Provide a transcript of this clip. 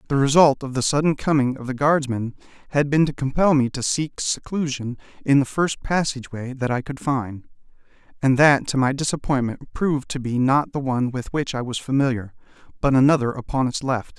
The result of the sudden coming of the guardsmen had been to compel me to seek seclusion in the first passageway that I could find, and that, to my disappointment, proved to be not the one with which I was familiar, but another upon its left.